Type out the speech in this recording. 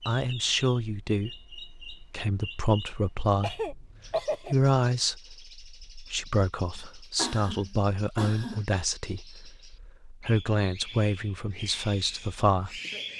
"I am sure you do," came the prompt reply. "Your eyes—" She broke off, startled by her own audacity, her glance wavering from his face to the fire.